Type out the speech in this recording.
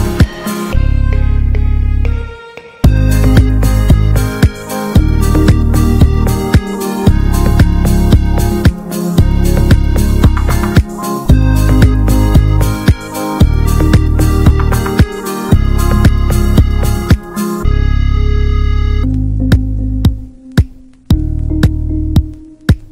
(no speech)